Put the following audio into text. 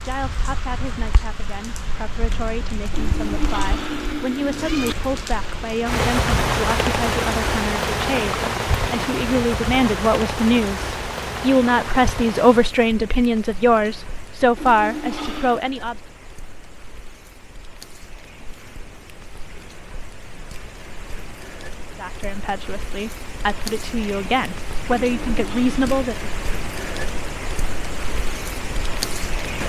Giles popped out his nightcap again, preparatory to making some reply, when he was suddenly pulled back by a young gentleman who occupied the other corner of the chaise, and who eagerly demanded what was the news. "You will not press these overstrained opinions of yours so far as to throw any obstacle." Doctor impetuously, "I put it to you again, whether you think it reasonable that..."